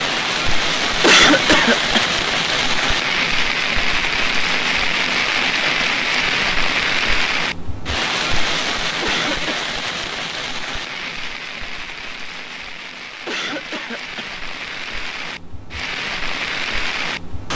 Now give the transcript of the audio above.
(no speech)